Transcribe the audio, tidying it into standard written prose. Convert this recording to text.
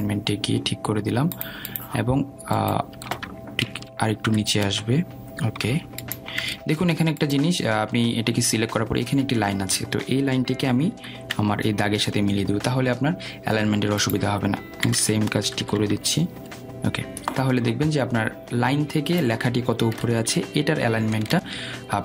অ্যালাইনমেন্টে গিয়ে ঠিক করে দিলাম এবং আরেকটু নিচে আসবে। ওকে, দেখুন এখানে একটা জিনিস, আপনি এটাকে সিলেক্ট করার পরে এখানে একটি লাইন আছে, তো এই লাইনটিকে আমি আমার এই দাগের সাথে মিলিয়ে দেবো, তাহলে আপনার অ্যালাইনমেন্টের অসুবিধা হবে না। সেম কাজটি করে দিচ্ছি। ওকে, তাহলে দেখবেন যে আপনার লাইন থেকে লেখাটি কত উপরে আছে এটার অ্যালাইনমেন্টটা